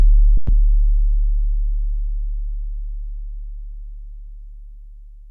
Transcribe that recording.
(no speech)